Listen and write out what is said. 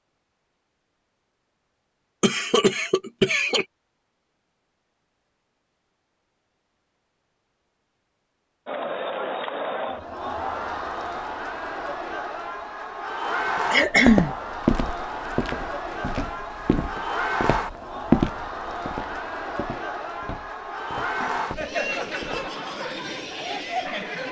(no speech)